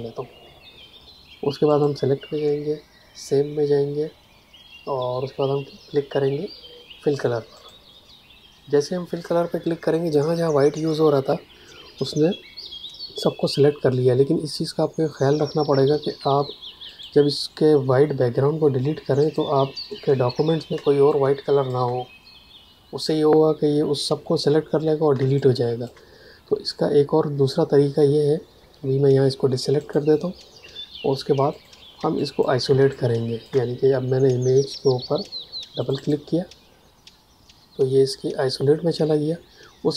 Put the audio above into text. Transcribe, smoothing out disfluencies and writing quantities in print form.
लेता हूँ। उसके बाद हम सेलेक्ट में जाएंगे, सेम में जाएंगे और उसके बाद हम क्लिक करेंगे फिल कलर पर। जैसे हम फिल कलर पर क्लिक करेंगे, जहाँ जहाँ वाइट यूज़ हो रहा था उसने सबको सिलेक्ट कर लिया। लेकिन इस चीज़ का आपको ख्याल रखना पड़ेगा कि आप जब इसके वाइट बैकग्राउंड को डिलीट करें तो आपके डॉक्यूमेंट्स में कोई और वाइट कलर ना हो। उससे ये होगा कि ये उस सबको सेलेक्ट कर लेगा और डिलीट हो जाएगा। तो इसका एक और दूसरा तरीका ये है, अभी मैं यहाँ इसको डिसेलेक्ट कर देता हूँ और उसके बाद हम इसको आइसोलेट करेंगे। यानी कि अब मैंने इमेज के ऊपर डबल क्लिक किया तो ये इसकी आइसोलेट में चला गया।